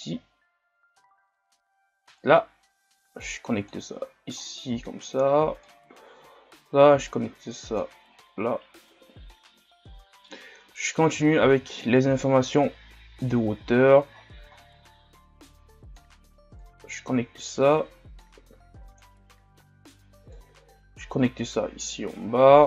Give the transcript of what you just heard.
ici. Là, je connecte ça ici comme ça. Là, je connecte ça là. Je continue avec les informations de hauteur. Je connecte ça. Je connecte ça ici en bas.